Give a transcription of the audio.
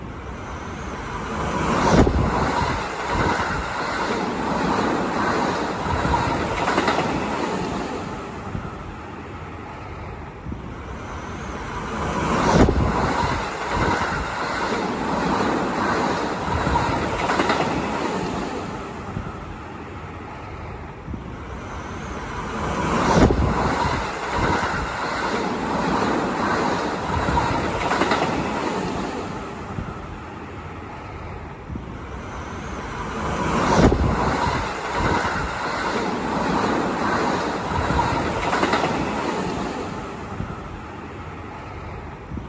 (no speech)